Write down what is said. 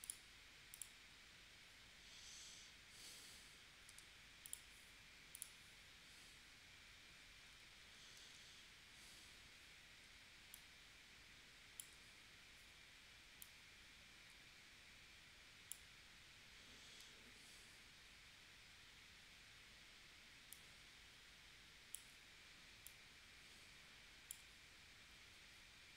(no speech)